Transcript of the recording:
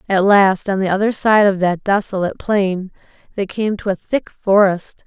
At last, on the other side of that desolate plain, they came to a thick forest.